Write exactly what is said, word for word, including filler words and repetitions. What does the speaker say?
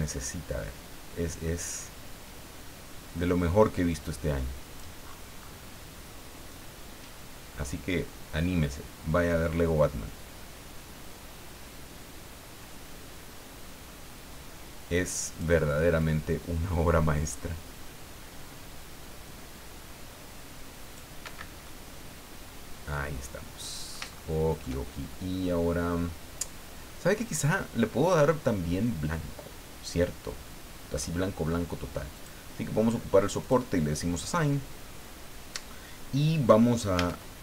necesita. Es, es de lo mejor que he visto este año. Así que anímese, vaya a ver Lego Batman. Es verdaderamente una obra maestra. Ahí estamos. Ok, ok. Y ahora, ¿sabe que quizá le puedo dar también blanco? ¿Cierto? Así blanco, blanco total. Así que vamos a ocupar el soporte y le decimos assign. Y vamos a